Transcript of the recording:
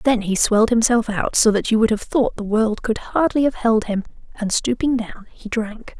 Then he swelled himself out so that you would have thought the world could hardly have held him, and stooping down, he drank.